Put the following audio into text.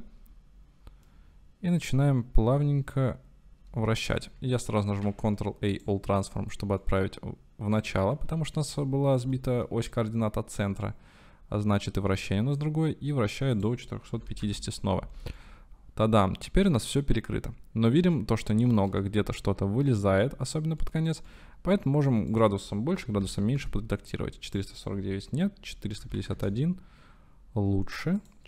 И начинаем плавненько вращать. Я сразу нажму Ctrl-A All Transform, чтобы отправить в начало, потому что у нас была сбита ось координат от центра, а значит и вращение у нас другое, и вращаю до 450 снова. Тадам, теперь у нас все перекрыто. Но видим то, что немного где-то что-то вылезает, особенно под конец, поэтому можем градусом больше, градусом меньше подредактировать. 449 нет, 451 лучше,